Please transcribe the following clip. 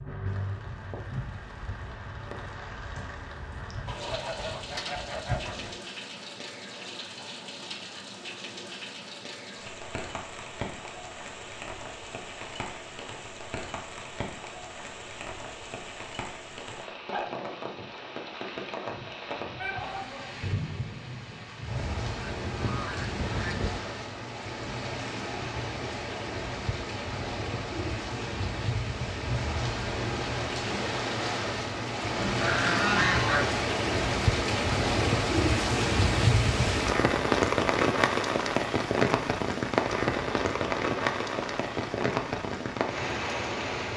(no speech)